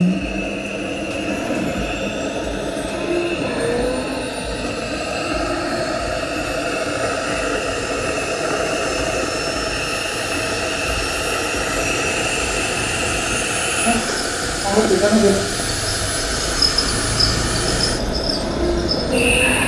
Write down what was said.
Vamos a